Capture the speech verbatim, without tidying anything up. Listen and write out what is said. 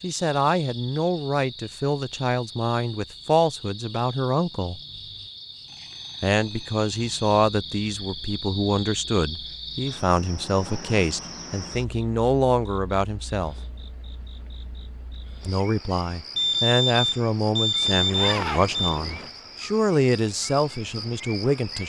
She said I had no right to fill the child's mind with falsehoods about her uncle. And because he saw that these were people who understood, he found himself encased and thinking no longer about himself. No reply, and after a moment Samuel rushed on. "Surely it is selfish of Mister Wigant to